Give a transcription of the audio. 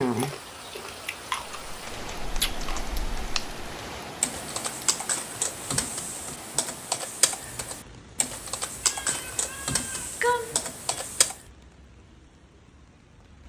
(no speech)